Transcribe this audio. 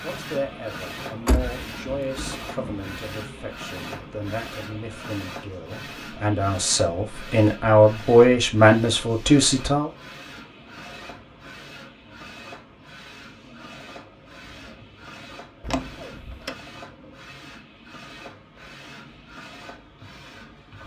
Was there ever a more joyous covenant of affection than that of Mifflin Gill and ourself in our boyish madness for Tusitala?